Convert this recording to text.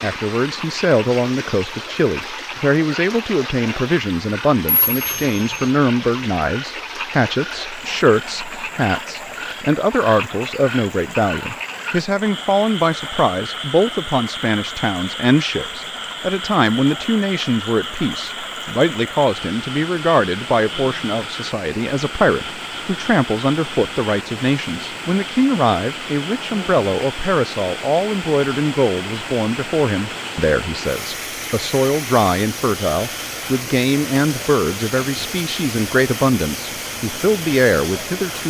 Afterwards, he sailed along the coast of Chile, where he was able to obtain provisions in abundance in exchange for Nuremberg knives, hatchets, shirts, hats, and other articles of no great value. His having fallen by surprise both upon Spanish towns and ships, at a time when the two nations were at peace, rightly caused him to be regarded by a portion of society as a pirate, who tramples underfoot the rights of nations. When the king arrived, a rich umbrella or parasol all embroidered in gold was borne before him. There, he says, a soil dry and fertile, with game and birds of every species in great abundance, who filled the air with hitherto